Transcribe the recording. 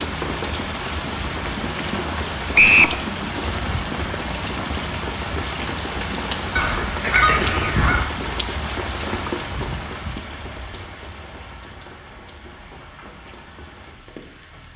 (no speech)